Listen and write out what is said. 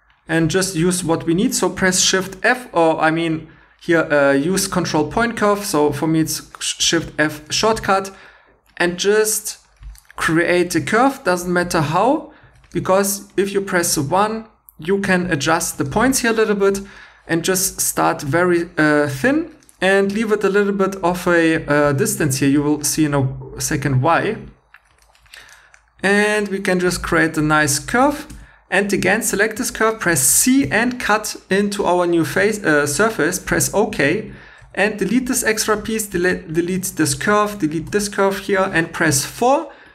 and just use what we need. So press Shift F, or I mean here use Control Point Curve. So for me it's Shift F shortcut, and just create a curve. Doesn't matter how, because if you press 1, you can adjust the points here a little bit and just start very thin and leave it a little bit of a distance here. You will see in a second why. And we can just create a nice curve. And again, select this curve, press C and cut into our new surface, press OK, and delete this extra piece, delete this curve here, and press 4.